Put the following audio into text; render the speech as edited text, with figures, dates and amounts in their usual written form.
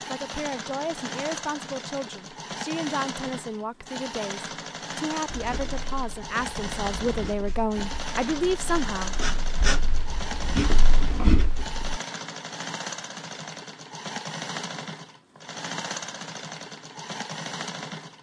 Like a pair of joyous and irresponsible children, she and John Tennyson walked through the days, too happy ever to pause and ask themselves whither they were going. I believe somehow.